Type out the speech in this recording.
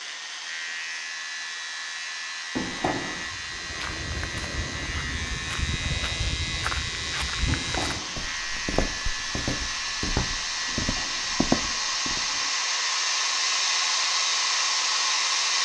(no speech)